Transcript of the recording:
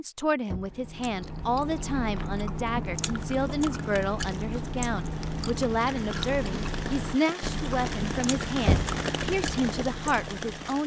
toward him with his hand all the time on a dagger concealed in his girdle under his gown, which Aladdin observing, he snatched the weapon from his hand, pierced him to the heart with his own